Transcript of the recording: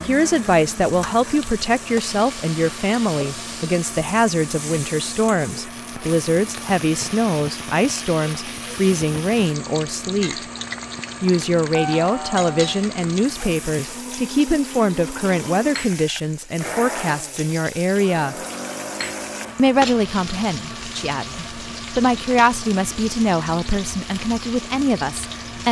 Here is advice that will help you protect yourself and your family against the hazards of winter storms, blizzards, heavy snows, ice storms, freezing rain, or sleet. Use your radio, television, and newspapers to keep informed of current weather conditions and forecasts in your area. I may readily comprehend, she added, but my curiosity must be to know how a person unconnected with any of us